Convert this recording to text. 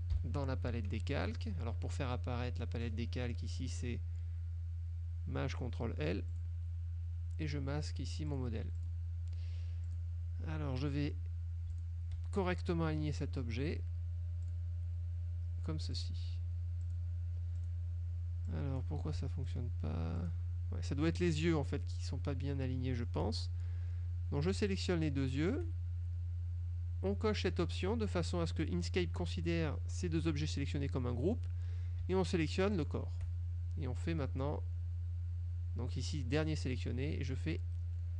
dans la palette des calques. Alors pour faire apparaître la palette des calques ici, c'est Maj CTRL L et je masque ici mon modèle. Alors je vais correctement aligner cet objet comme ceci. Alors pourquoi ça fonctionne pas? Ouais, ça doit être les yeux en fait qui sont pas bien alignés, je pense. Donc je sélectionne les deux yeux. On coche cette option de façon à ce que Inkscape considère ces deux objets sélectionnés comme un groupe et on sélectionne le corps. Et on fait maintenant, donc ici dernier sélectionné, et je fais